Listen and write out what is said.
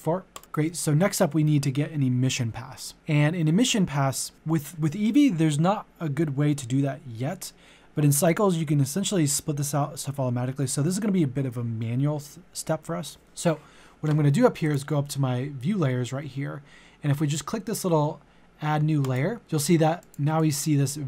4. Great. So next up, we need to get an emission pass. And an emission pass with Eevee, there's not a good way to do that yet. But in cycles, you can essentially split this out stuff automatically. So this is going to be a bit of a manual step for us. So what I'm going to do up here is go up to my view layers right here. And if we just click this little add new layer, you'll see that now you see this